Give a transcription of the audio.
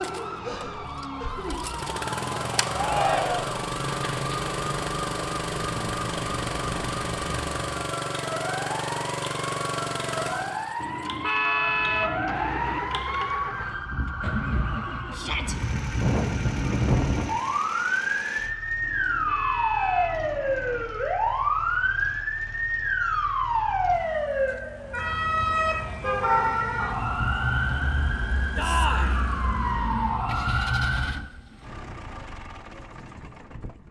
(no speech)